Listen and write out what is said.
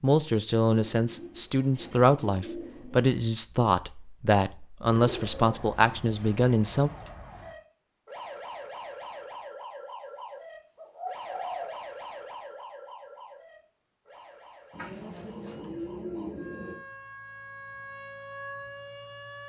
Most are still, in a sense, students throughout life, but it is thought that, unless responsible action is begun in some